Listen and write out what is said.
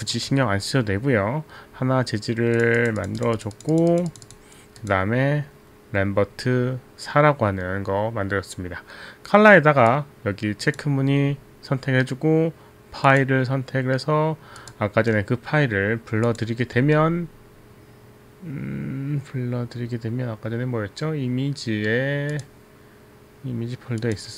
굳이 신경 안 쓰셔도 되고요. 하나 재질을 만들어 줬고 그 다음에 램버트 4라고 하는 거 만들었습니다. 컬러에다가 여기 체크무늬 선택해주고 파일을 선택을 해서 아까 전에 그 파일을 불러들이게 되면 아까 전에 뭐였죠? 이미지 폴더에 있었어요.